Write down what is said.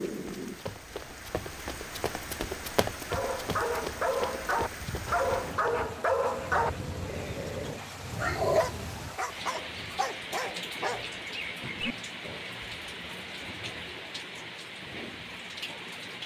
(no speech)